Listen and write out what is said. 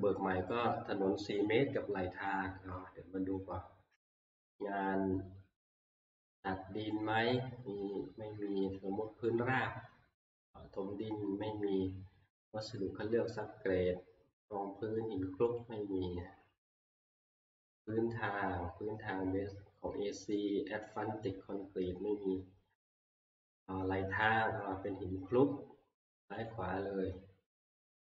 เบิกใหม่ก็ถนน4 เมตรกับไหลทางเดี๋ยวมาดูก่อนงานตัดดินไหมไม่มีสมมติพื้นราบถมดินไม่มีวัสดุคัดเลือกซับเกรดรองพื้นหินคลุกไม่มีพื้นทางเบสของ AC Advantic Concrete ไม่มีไหลทางเป็นหินคลุกซ้ายขวาเลย